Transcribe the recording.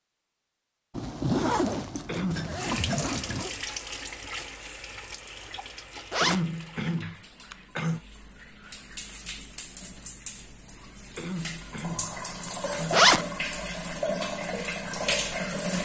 (no speech)